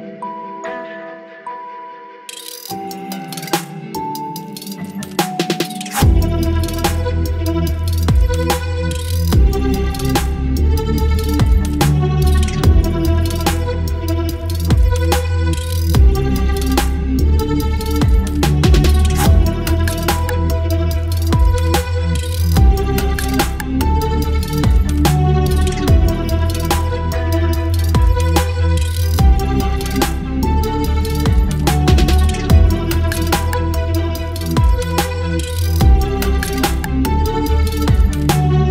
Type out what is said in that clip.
(no speech)